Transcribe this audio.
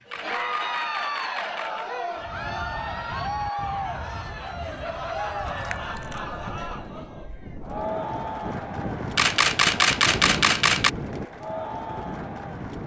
(no speech)